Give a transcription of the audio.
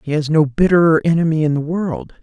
He has no bitterer enemy in the world.